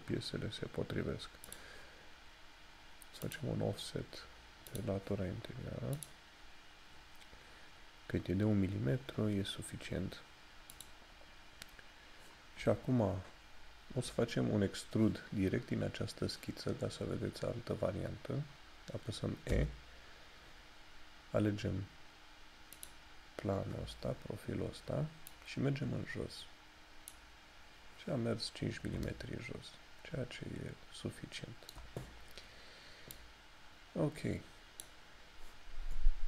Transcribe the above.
piesele se potrivesc. Să facem un offset de latura interioară. Cât e de 1 mm e suficient. Și acum o să facem un extrud direct din această schiță ca să vedeți altă variantă. Apăsăm E, alegem planul ăsta, profilul ăsta și mergem în jos. Și am mers 5 mm jos, ceea ce e suficient. Ok.